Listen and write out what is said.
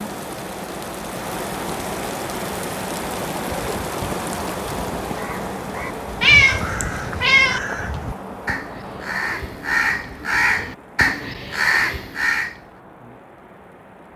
(no speech)